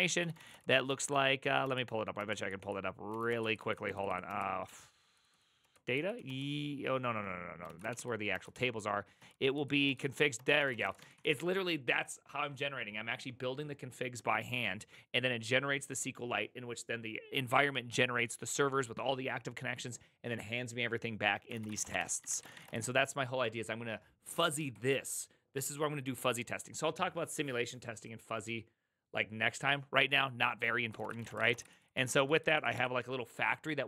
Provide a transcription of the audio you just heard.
that looks like, let me pull it up. I bet you I can pull it up really quickly. Hold on. Data? Oh, no. That's where the actual tables are. It will be configs. There we go. It's literally, that's how I'm generating. I'm actually building the configs by hand, and then it generates the SQLite, in which then the environment generates the servers with all the active connections, and then hands me everything back in these tests. And so that's my whole idea, is I'm going to fuzzy this. This is where I'm going to do fuzzy testing. So I'll talk about simulation testing and fuzzy like next time. Right now, not very important, right? And so with that, I have like a little factory that